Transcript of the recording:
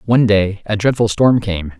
One day, a dreadful storm came.